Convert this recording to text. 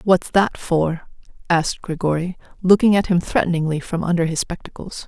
"What's that for?" asked Grigori, looking at him threateningly from under his spectacles.